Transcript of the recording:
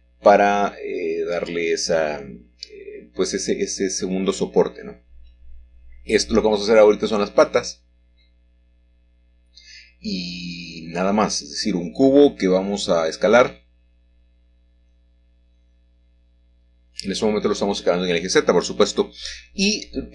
para darle ese segundo soporte, ¿no? Esto lo que vamos a hacer ahorita son las patas y nada más, es decir, un cubo que vamos a escalar. En este momento lo estamos escalando en el eje Z, por supuesto, y